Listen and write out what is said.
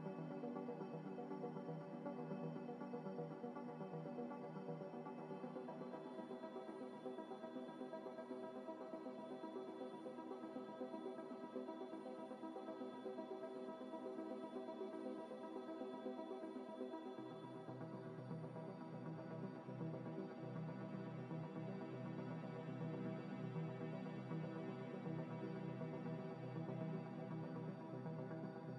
(no speech)